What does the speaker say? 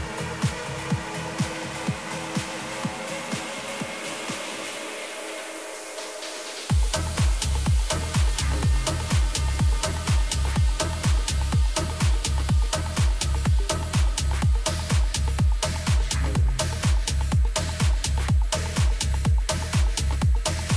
(no speech)